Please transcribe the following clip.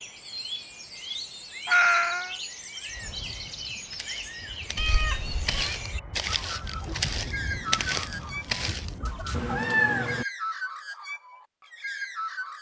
(no speech)